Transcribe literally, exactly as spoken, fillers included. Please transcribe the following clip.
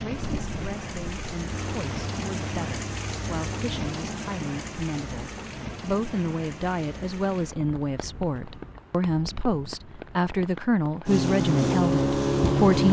Racist wrestling and sports was better, while fishing was highly commendable, both in the way of diet as well as in the way of sport. Gorham's post, after the colonel whose regiment held it, fourteen